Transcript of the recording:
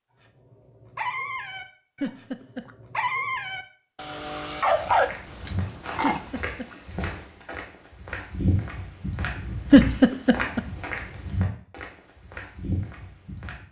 (no speech)